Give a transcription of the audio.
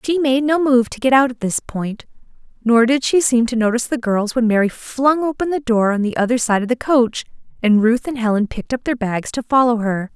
She made no move to get out at this point, nor did she seem to notice the girls when Mary flung open the door on the other side of the coach, and Ruth and Helen picked up their bags to follow her.